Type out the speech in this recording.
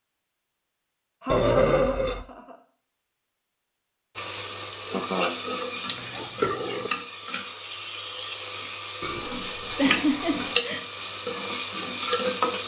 (no speech)